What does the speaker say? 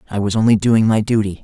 I was only doing my duty.